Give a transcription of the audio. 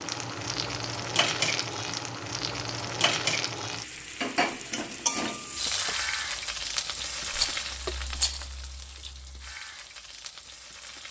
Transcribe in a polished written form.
(no speech)